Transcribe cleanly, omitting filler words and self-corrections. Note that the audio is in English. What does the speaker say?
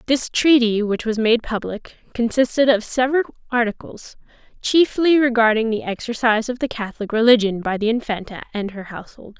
This treaty, which was made public, consisted of several articles, chiefly regarding the exercise of the Catholic religion by the Infanta and her household.